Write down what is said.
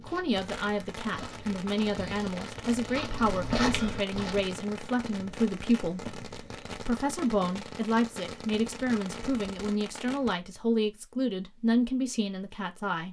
cornea of the eye of the cat, and of many other animals, has a great power of concentrating the rays and reflecting them through the pupil. Professor Bohn, at Leipzig, made experiments proving that when the external light is wholly excluded, none can be seen in the cat's eye.